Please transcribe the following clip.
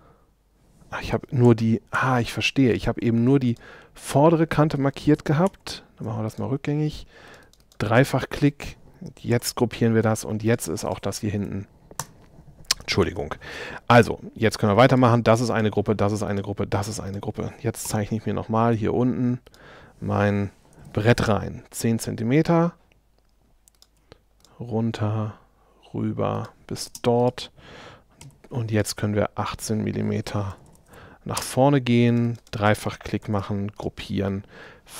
Ach, ich habe nur die... Ah, ich verstehe. Ich habe eben nur die vordere Kante markiert gehabt. Dann machen wir das mal rückgängig. Dreifachklick. Jetzt gruppieren wir das und jetzt ist auch das hier hinten. Entschuldigung. Also, jetzt können wir weitermachen. Das ist eine Gruppe, das ist eine Gruppe, das ist eine Gruppe. Jetzt zeichne ich mir nochmal hier unten mein Brett rein. 10 cm. Runter, rüber bis dort. Und jetzt können wir 18 mm nach vorne gehen, Dreifachklick machen, gruppieren,